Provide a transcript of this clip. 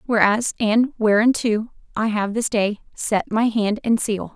Whereas, and whereunto I have this day set my hand and seal.